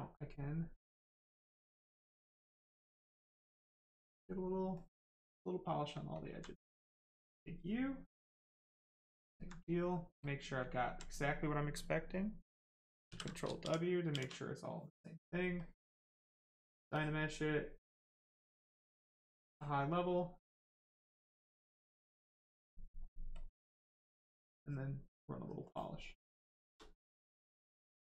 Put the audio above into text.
I can get a little polish on all the edges. Thank you. Big deal. Make sure I've got exactly what I'm expecting. Control W to make sure it's all the same thing. Dynamesh it. A high level. And then run a little polish.